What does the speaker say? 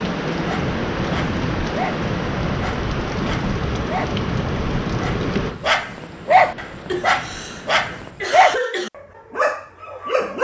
(no speech)